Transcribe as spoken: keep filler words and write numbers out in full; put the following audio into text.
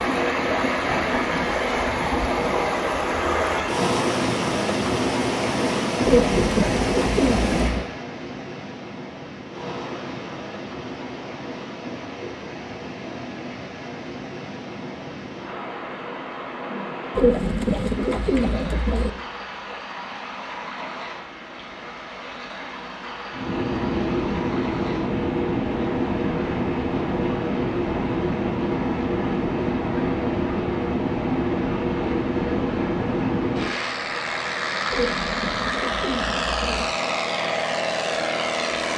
(no speech)